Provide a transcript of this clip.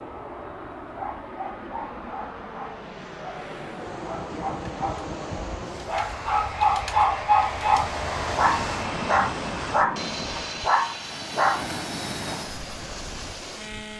(no speech)